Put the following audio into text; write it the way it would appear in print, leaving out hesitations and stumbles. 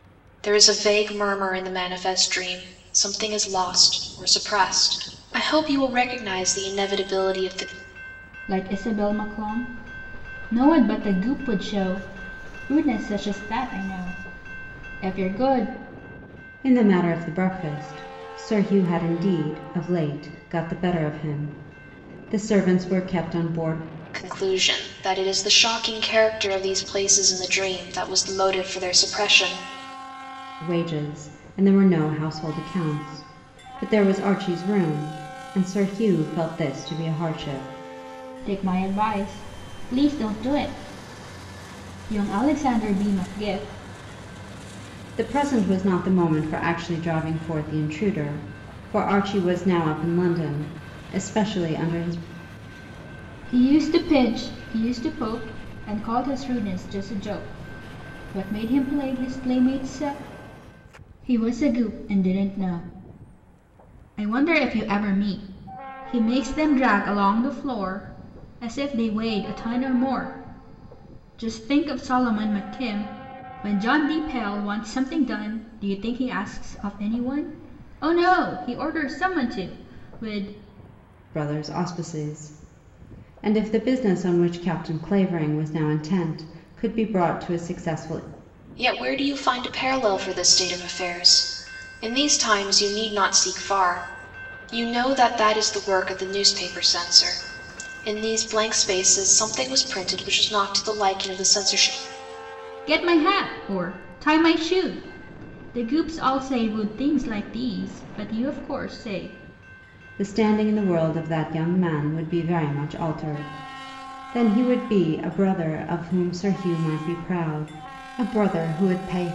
There is a vague murmur in the manifest dream. Something is lost or suppressed. I hope you will recognize the inevitability of the... Like Isabel McClung? No one but the goop would show. Rudeness such as that, I know. If you're good. In the matter of the breakfast, Sir Hugh had indeed, of late, got the better of him. The servants were kept on board. Conclusion that it is the shocking character of these places in the dream that was the motive for their suppression. Wages, and there were no household accounts. But there was Archie's room, and Sir Hugh felt this to be a hardship. Take my advice. Please don't do it. Young Alexander B. must give. The present was not the moment for actually driving forth the intruder, for Archie was now up in London, especially under his... He used to pinch, he used to poke, and called his rudeness just a joke. What made him plague his playmates? He was a goop and didn't know. I wonder if you ever meet. He makes them drag along the floor as if they weighed a ton or more. Just think of Solomon McKim. When John D. Pell wants something done, do you think he asks of anyone? Oh no, he orders someone to, with brothers' auspices. And if the business on which Captain Clavering was now intent could be brought to a successful... Yet where do you find a parallel for this state of affairs? In these times you need not seek far. You know that that is the work of the newspaper censor. In these blank spaces something was printed which was not to the liking of the censorship. Get my hat, or tie my shoe. The goops all say rude things like these, but you of course say. The standing in the world of that young man would be very much altered. Then he would be a brother of whom Sir Hugh might be proud, a brother who would pay